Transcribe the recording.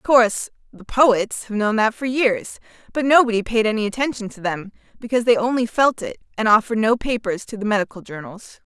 Of course, the poets have known that for years, but nobody paid any attention to them because they only felt it and offered no papers to the medical journals.